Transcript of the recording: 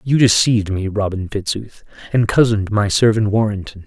You deceived me, Robin Fitzooth, and cozened my servant Warrenton.